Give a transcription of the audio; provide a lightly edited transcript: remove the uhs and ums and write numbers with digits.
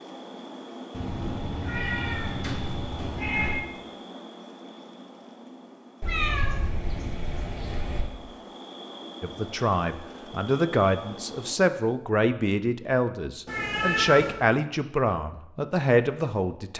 Of the tribe, under the guidance of several grey-bearded elders, and Sheikh Ali Jubran at the head of the whole detachment.